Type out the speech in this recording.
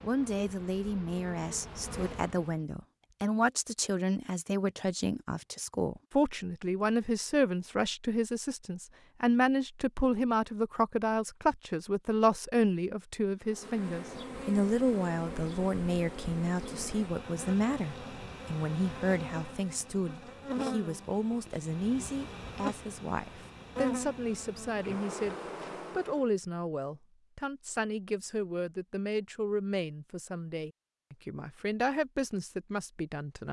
One day, the lady mayoress stood at the window and watched the children as they were trudging off to school. Fortunately, one of his servants rushed to his assistance and managed to pull him out of the crocodile's clutches with the loss only of 2 of his fingers. In a little while, the Lord Mayor came out to see what was the matter, and when he heard how things stood, he was almost as uneasy as his wife. Then suddenly subsiding, he said, "But all is now well. Tant Sunny gives her word that the maid shall remain for some day. Thank you, my friend. I have business that must be done tonight."